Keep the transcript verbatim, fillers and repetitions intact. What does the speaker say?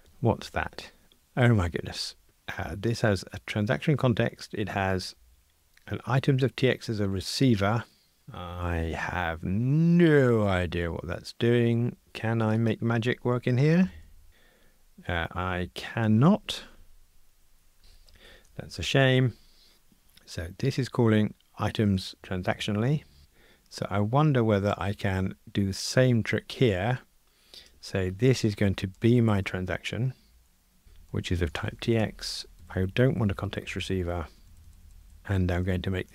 What's that? Oh my goodness. Uh, this has a transaction context. It has an items of T X as a receiver. I have no idea what that's doing. Can I make magic work in here? Uh, I cannot. That's a shame. So this is calling items transactionally. So I wonder whether I can do the same trick here. So this is going to be my transaction, which is of type T X. I don't want a context receiver. And I'm going to make